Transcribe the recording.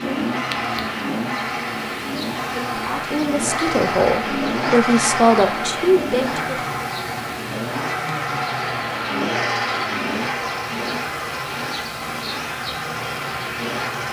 In the mosquito hole, where he swelled up too big to